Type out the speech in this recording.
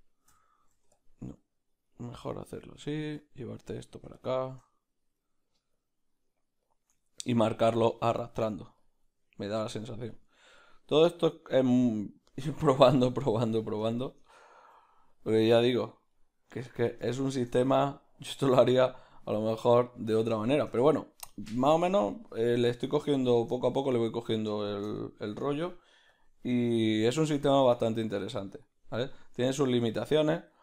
No, mejor hacerlo así, llevarte esto para acá y marcarlo arrastrando. Me da la sensación. Todo esto es ir probando. Porque ya digo, que es un sistema, yo esto lo haría a lo mejor de otra manera. Pero bueno, más o menos le estoy cogiendo, poco a poco le voy cogiendo el rollo. Y es un sistema bastante interesante, ¿vale? Tiene sus limitaciones,